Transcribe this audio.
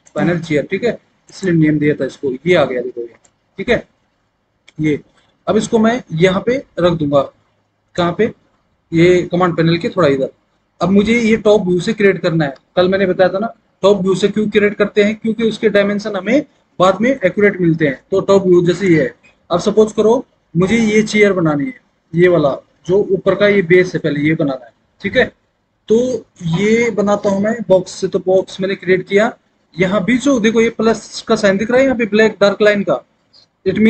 Spinal chair, ठीक है, इसलिए नेम दिया था इसको। ये आ गया देखो ये, ठीक है। ये अब इसको मैं यहाँ पे रख दूंगा, कहाँ पे, ये कमांड पैनल के थोड़ा इधर। अब मुझे ये टॉप व्यू से क्रिएट करना है। कल मैंने बताया था ना टॉप व्यू से क्यों क्रिएट करते हैं, क्योंकि उसके डायमेंशन हमें बाद में एक्यूरेट मिलते हैं। तो टॉप व्यू जैसे ये है, अब सपोज करो मुझे ये चेयर बनानी है, ये वाला जो ऊपर का ये बेस है, पहले ये बनाना है, ठीक है। तो ये बनाता हूं मैं बॉक्स से। तो बॉक्स मैंने क्रिएट किया, यहाँ बीचों देखो ये प्लस का साइन दिख रहा है, यहाँ पे ब्लैक डार्क लाइन का, इट मीन